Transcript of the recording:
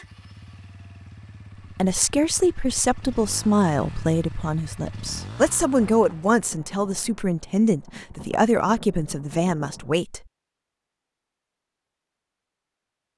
and a scarcely perceptible smile played upon his lips. "Let someone go at once and tell the superintendent that the other occupants of the van must wait."